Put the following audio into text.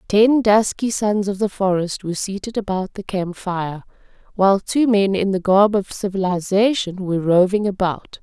10 dusky sons of the forest were seated about the campfire, while 2 men in the garb of civilization were roving about.